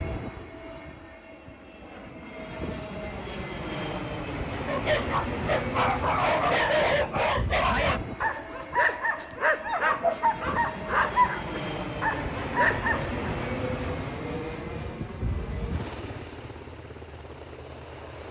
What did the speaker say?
(no speech)